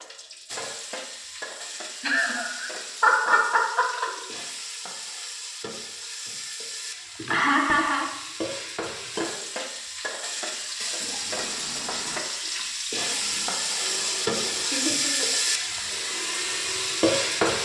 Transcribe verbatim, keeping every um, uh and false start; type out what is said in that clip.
(no speech)